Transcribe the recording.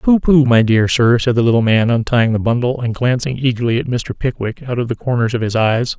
"Pooh-pooh, my dear sir," said the little man, untying the bundle and glancing eagerly at Mr. Pickwick out of the corners of his eyes.